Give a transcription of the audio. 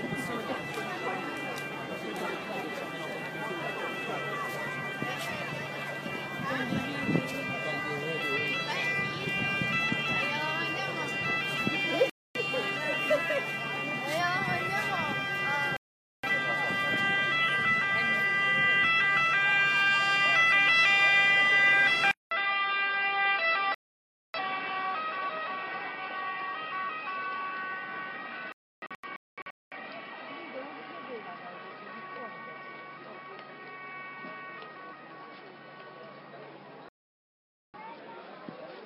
(no speech)